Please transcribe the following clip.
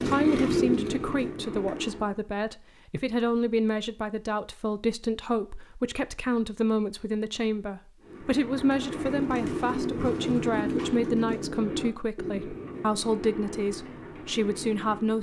Time would have seemed to creep to the watchers by the bed, if it had only been measured by the doubtful, distant hope which kept count of the moments within the chamber. But it was measured for them by a fast-approaching dread which made the nights come too quickly. Household dignities. She would soon have no